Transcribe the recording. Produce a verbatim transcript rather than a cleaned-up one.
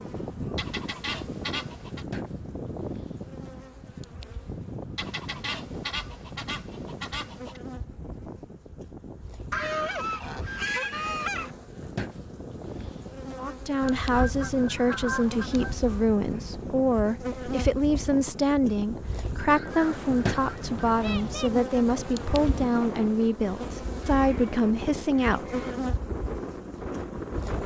Down houses and churches into heaps of ruins, or, if it leaves them standing, crack them from top to bottom so that they must be pulled down and rebuilt. Side would come hissing out.